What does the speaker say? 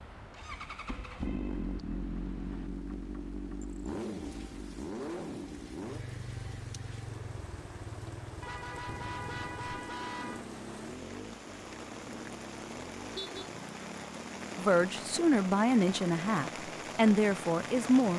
Verge sooner by 1.5 inches, and therefore is more